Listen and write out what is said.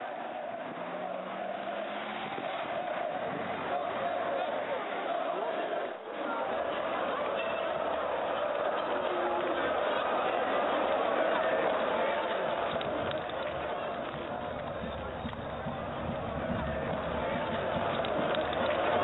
(no speech)